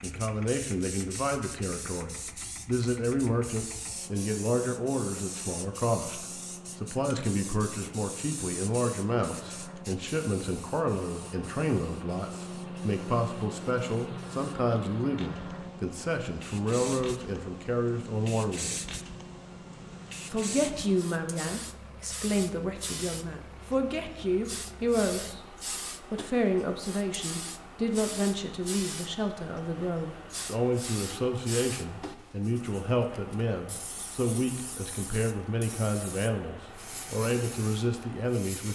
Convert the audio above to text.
In combination, they can divide the territory, visit every merchant, and get larger orders at smaller cost. Supplies can be purchased more cheaply in large amounts, and shipments in carload and trainload lots make possible special, sometimes illegal, concessions from railroads and from carriers on waterways. Forget you, Marianne, exclaimed the wretched young man. Forget you! He rose, but fearing observation, did not venture to leave the shelter of the grove. It's only through association and mutual help that men, so weak as compared with many kinds of animals, are able to resist the enemies which